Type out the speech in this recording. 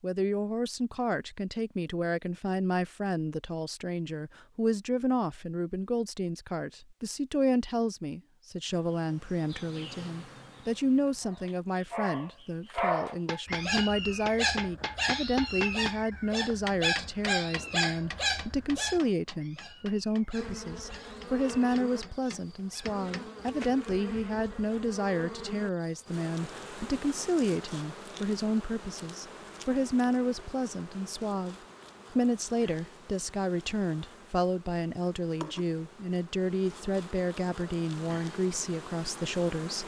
Whether your horse and cart can take me to where I can find my friend, the tall stranger, who was driven off in Reuben Goldstein's cart. The citoyen tells me, said Chauvelin peremptorily to him, that you know something of my friend, the tall Englishman, whom I desire to meet. Evidently he had no desire to terrorize the man, but to conciliate him for his own purposes, for his manner was pleasant and suave. Evidently he had no desire to terrorize the man, but to conciliate him for his own purposes, for his manner was pleasant and suave. Minutes later, Desgas returned, followed by an elderly Jew, in a dirty, threadbare gabardine worn greasy across the shoulders.